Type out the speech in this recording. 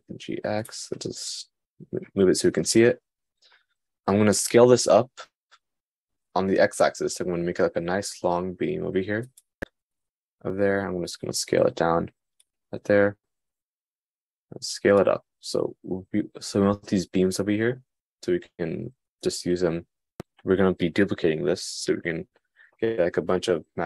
GX, let's just move it so we can see it. I'm going to scale this up on the x-axis. I'm going to make it like a nice long beam over here. Over there, I'm just going to scale it down right there. Scale it up. So we want these beams over here, so we can just use them. We're going to be duplicating this, so we can get like a bunch of